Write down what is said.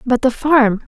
But the farm,